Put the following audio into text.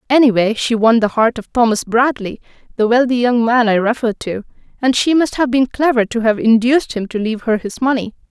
Anyway, she won the heart of Thomas Bradley, the wealthy young man I referred to, and she must have been clever to have induced him to leave her his money.